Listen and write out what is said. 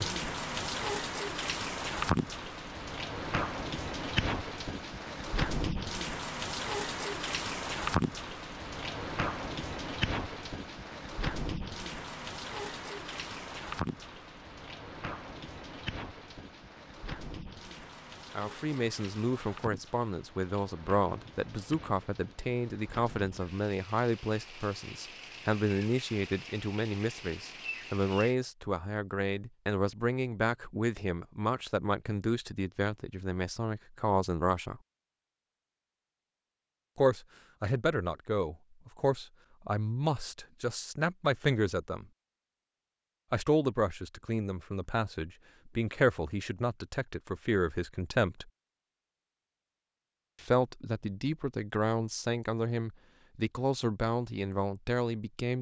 Our Freemasons knew from correspondence with those abroad that Bezúkhov had obtained the confidence of many highly placed persons, had been initiated into many mysteries, had been raised to a higher grade, and was bringing back with him much that might conduce to the advantage of the Masonic cause in Russia. Of course, I had better not go. Of course, I must just snap my fingers at them. I stole the brushes to clean them from the passage, being careful he should not detect it for fear of his contempt. Felt that the deeper the ground sank under him, the closer bound he involuntarily became